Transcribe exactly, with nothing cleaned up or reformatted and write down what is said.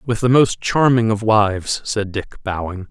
"With the most charming of wives," said Dick, bowing.